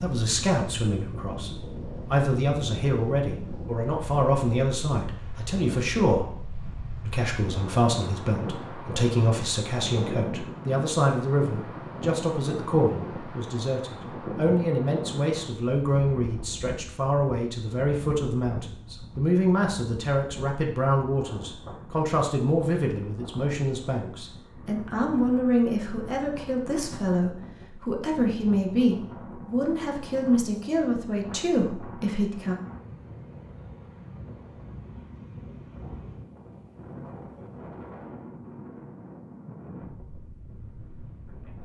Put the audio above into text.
That was a scout swimming across. Either the others are here already, or are not far off on the other side. I tell you for sure. Lukashka was unfastening his belt and taking off his Circassian coat. The other side of the river, just opposite the cordon, was deserted. Only an immense waste of low-growing reeds stretched far away to the very foot of the mountains. The moving mass of the Terek's rapid brown waters contrasted more vividly with its motionless banks. And I'm wondering if whoever killed this fellow, whoever he may be, wouldn't have killed Mr. Gilverthwaite too, if he'd come.